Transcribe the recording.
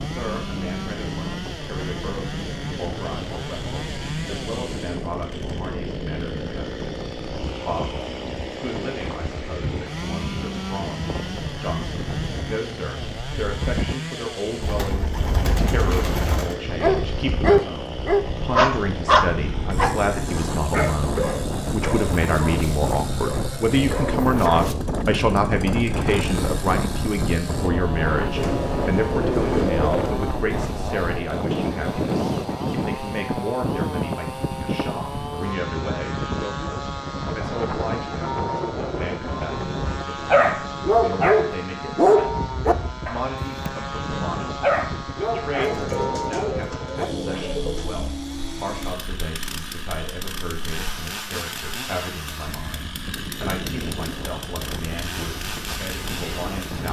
Sir, a man friend of mine, carried a burro to Fort Bragg, Oklahoma, as well as a man brought up in Marnie, commander of the Bob, who is living, I suppose, next to one of the Rollins. Johnson. No, sir. Their affection for their old dwelling and terror of the change keep them at home. Pondering his study, I was glad that he was not alone, which would have made our meeting more awkward. Whether you can come or not, I shall not have any occasion of writing to you again before your marriage, and therefore tell you now that with great sincerity I wish you happiness. If they can make more of their money by keeping a shop, bring you every way, so of course, I'm so obliged to have the man come back they make it commodities come from commodities. Trade now have possession of wealth. Harsh observations which I had ever heard made from his character crowded into my mind, and I think to myself what the man who was head of the Lions